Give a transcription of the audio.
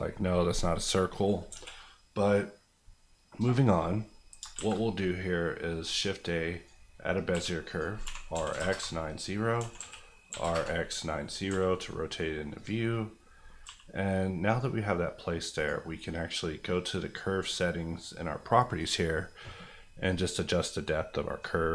like, no, that's not a circle. But moving on, what we'll do here is Shift A, add a Bezier curve, RX90, RX90 to rotate in the view. And now that we have that placed there, we can actually go to the curve settings in our properties here and just adjust the depth of our curve.